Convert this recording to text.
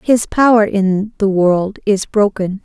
His power in the world is broken.